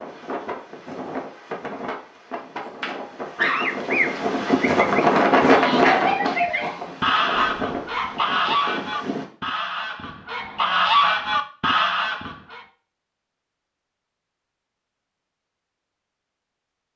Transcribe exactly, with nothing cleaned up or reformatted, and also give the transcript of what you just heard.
(no speech)